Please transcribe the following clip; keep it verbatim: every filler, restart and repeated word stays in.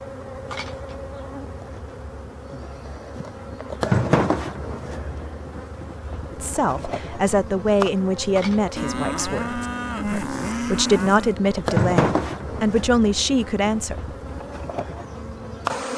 Itself as at the way in which he had met his wife's words, which did not admit of delay, and which only she could answer.